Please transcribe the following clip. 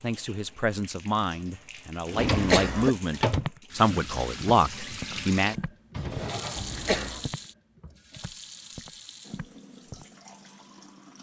Thanks to his presence of mind and a lightning-like movement, some would call it luck, he managed.